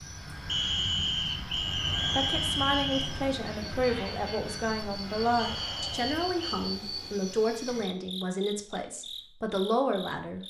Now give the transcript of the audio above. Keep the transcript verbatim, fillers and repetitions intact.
Beckett, smiling with pleasure and approval at what was going on below. Generally hung from the door to the landing was in its place, but the lower ladder